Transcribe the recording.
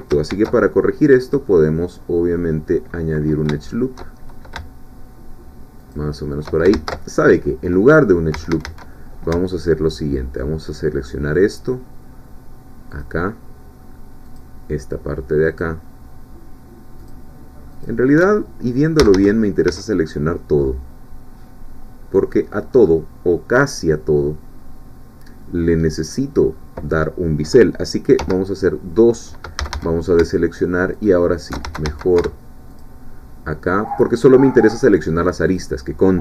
Así que para corregir esto podemos obviamente añadir un edge loop. Más o menos por ahí. ¿Sabe qué? En lugar de un edge loop vamos a hacer lo siguiente. Vamos a seleccionar esto. Acá. Esta parte de acá. En realidad, y viéndolo bien, me interesa seleccionar todo. Porque a todo, o casi a todo, le necesito dar un bisel. Así que vamos a hacer dos. Vamos a deseleccionar y ahora sí, mejor acá, porque solo me interesa seleccionar las aristas que